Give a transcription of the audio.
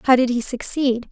How did he succeed?